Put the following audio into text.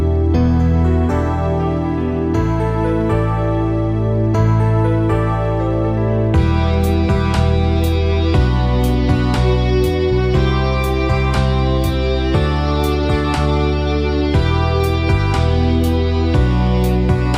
(no speech)